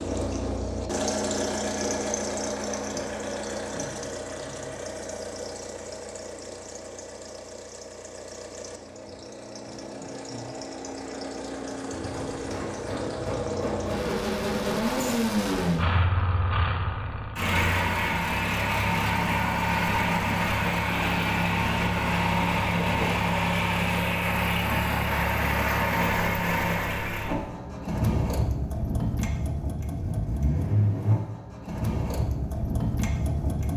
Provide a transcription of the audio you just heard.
(no speech)